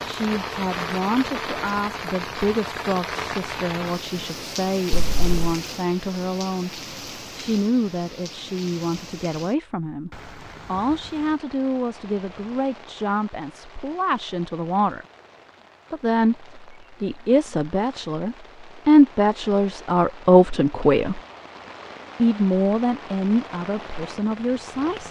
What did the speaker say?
She had wanted to ask the biggest frog's sister what she should say if anyone sang to her alone. She knew that if she wanted to get away from him, all she had to do was to give a great jump and splash into the water. But then, he is a bachelor, and bachelors are often queer. Eat more than any other person of your size,